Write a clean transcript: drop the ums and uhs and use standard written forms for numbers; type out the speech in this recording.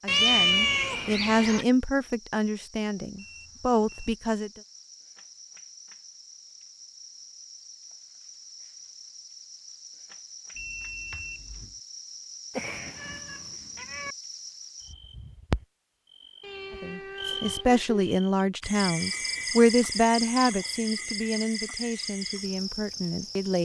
Again, it has an imperfect understanding, both because it does especially in large towns, where this bad habit seems to be an invitation to the impertinent.